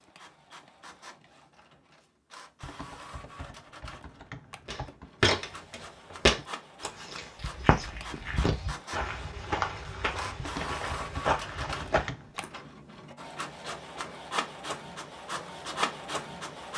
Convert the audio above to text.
(no speech)